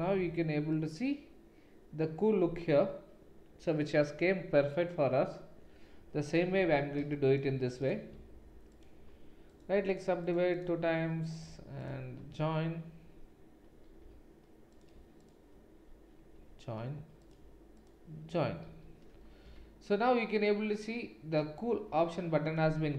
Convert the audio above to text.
Now you can able to see the cool look here, so which has came perfect for us. The same way I am going to do it in this way. Right click, subdivide 2 times and join. So now you can able to see the cool option button has been